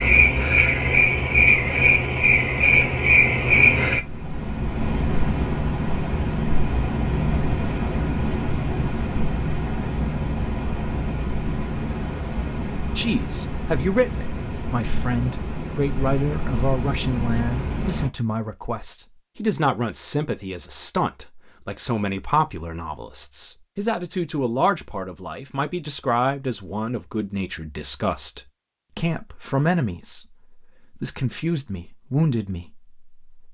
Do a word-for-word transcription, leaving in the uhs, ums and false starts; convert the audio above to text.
Jeeves, have you written it? My friend, great writer of our Russian land, listen to my request. He does not run sympathy as a stunt, like so many popular novelists. His attitude to a large part of life might be described as one of good-natured disgust. Camp from enemies. This confused me, wounded me.